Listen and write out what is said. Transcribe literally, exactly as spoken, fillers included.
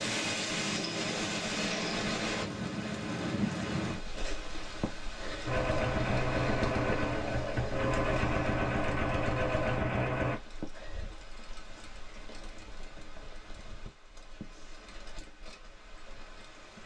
(no speech)